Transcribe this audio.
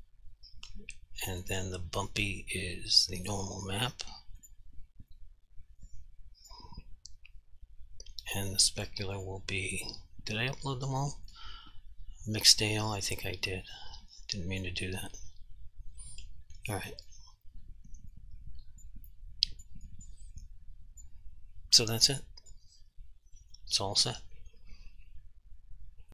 and then the bumpy is the normal map, and the specular will be, did I upload them all? Mixdale, I think I did. Didn't mean to do that. Alright. So that's it. It's all set.